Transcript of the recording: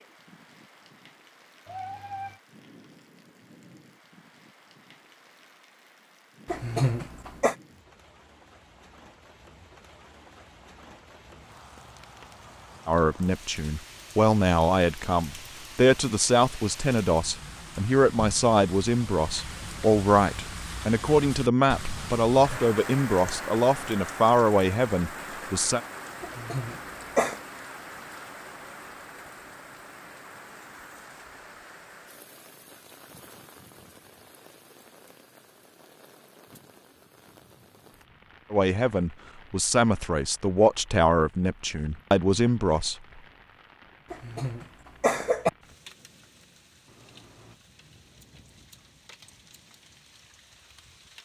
Hour of Neptune. Well now, I had come. There to the south was Tenedos, and here at my side was Imbros. All right, and according to the map, but aloft over Imbros, aloft in a faraway heaven, was Samothrace, the watchtower of Neptune. It was Imbros.